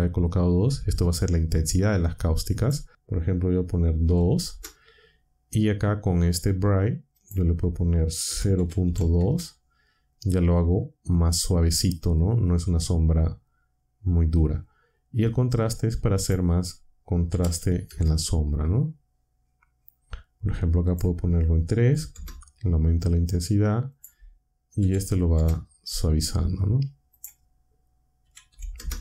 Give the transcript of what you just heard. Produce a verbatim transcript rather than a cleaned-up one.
He colocado dos. Esto va a ser la intensidad de las cáusticas. Por ejemplo, voy a poner dos. Y acá con este bright, yo le puedo poner cero punto dos. Ya lo hago más suavecito, ¿no? No es una sombra muy dura. Y el contraste es para hacer más contraste en la sombra, ¿no? Por ejemplo, acá puedo ponerlo en tres. Le aumenta la intensidad. Y este lo va suavizando, ¿no?